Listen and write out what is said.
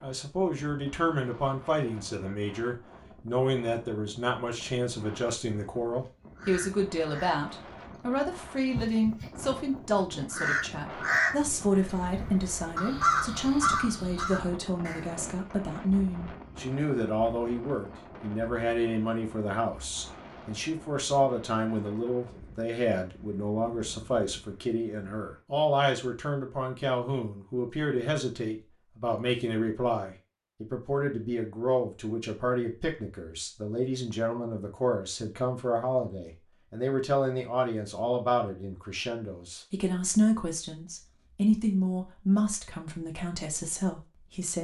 "I suppose you're determined upon fighting," said the Major, knowing that there was not much chance of adjusting the quarrel. He was a good deal about, a rather free-living, self-indulgent sort of chap. Thus fortified and decided, Sir Charles took his way to the Hotel Madagascar about noon. She knew that although he worked, he never had any money for the house, and she foresaw the time when the little they had would no longer suffice for Kitty and her. All eyes were turned upon Calhoun, who appeared to hesitate about making a reply. It purported to be a grove to which a party of picnickers, the ladies and gentlemen of the chorus, had come for a holiday, and they were telling the audience all about it in crescendos. He could ask no questions. Anything more must come from the Countess herself, he said.